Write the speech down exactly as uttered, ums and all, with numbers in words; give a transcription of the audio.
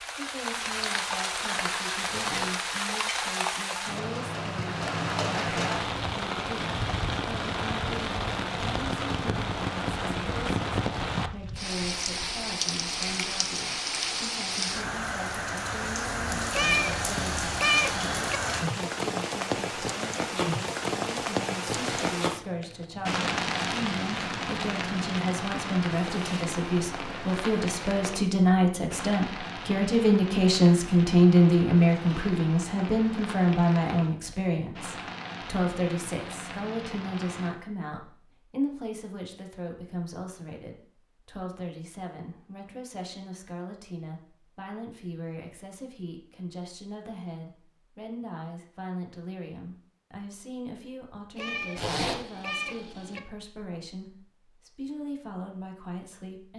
People will tell you that that's how they see people and in this case, in today's to childhood. If your attention has once been directed to this abuse, will feel disposed to deny its extent. Curative indications contained in the American Provings have been confirmed by my own experience. twelve thirty-six. Scarlatina does not come out, in the place of which the throat becomes ulcerated. twelve thirty-seven. Retrocession of scarlatina, violent fever, excessive heat, congestion of the head, reddened eyes, violent delirium. I have seen a few alternate cases give rise to a pleasant perspiration, speedily followed by quiet sleep